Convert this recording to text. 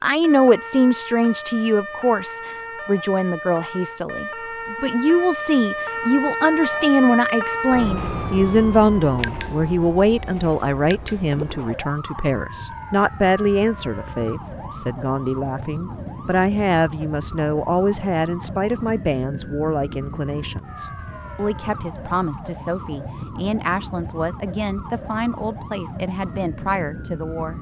"I know it seems strange to you, of course," rejoined the girl hastily. "But you will see. You will understand when I explain." "He is in Vendôme, where he will wait until I write to him to return to Paris." "Not badly answered, i'faith," said Gondy, laughing. "But I have, you must know, always had, in spite of my bands, warlike inclinations." He kept his promise to Sophie, and Ashlands was again the fine old place it had been prior to the war.